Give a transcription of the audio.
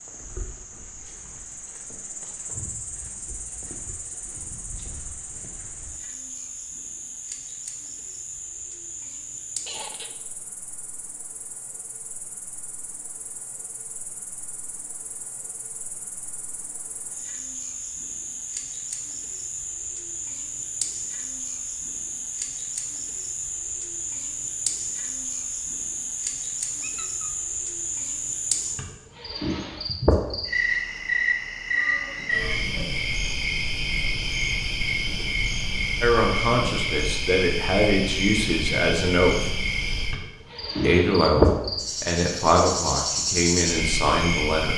Consciousness that it had its uses as an oath. 8:11, and at 5 o'clock he came in and signed the letter.